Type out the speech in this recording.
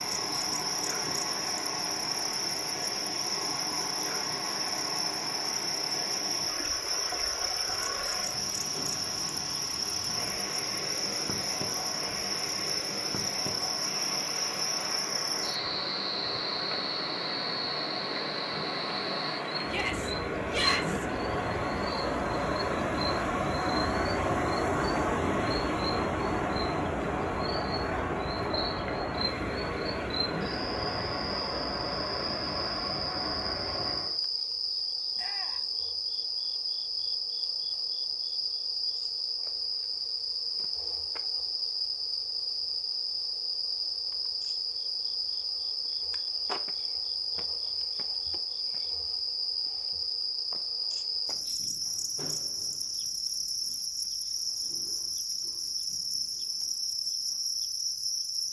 (no speech)